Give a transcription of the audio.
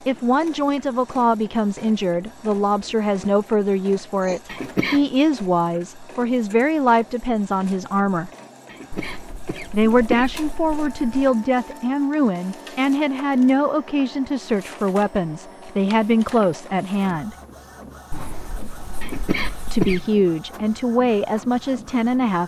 If one joint of a claw becomes injured, the lobster has no further use for it. He is wise, for his very life depends on his armor. They were dashing forward to deal death and ruin, and had had no occasion to search for weapons. They had been close at hand. To be huge, and to weigh as much as 10.5